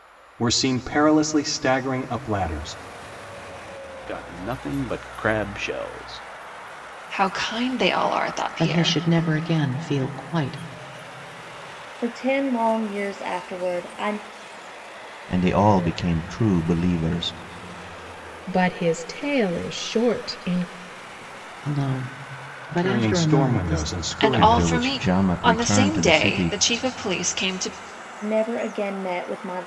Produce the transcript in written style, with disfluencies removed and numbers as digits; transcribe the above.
were seen perilously staggering up ladders. Got nothing but crab shells. How kind they all are, thought Pierre. But he should never again feel quite. For 10 long years afterward, And they all became true believers. But his tale is short. No. But after storm windows and all for me. On the same day, the chief of police came to... Never again met with my